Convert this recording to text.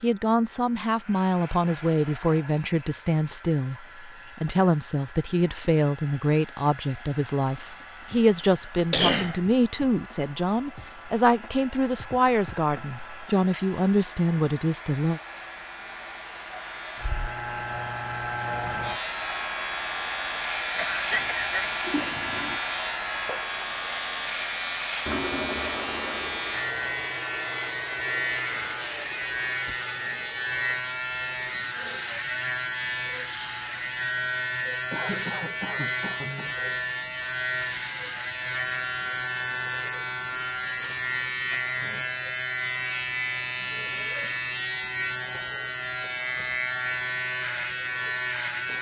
He had gone some half-mile upon his way before he ventured to stand still and tell himself that he had failed in the great object of his life. "He has just been talking to me, too," said John, "as I came through the Squire's garden. John, if you understand what it is to love..."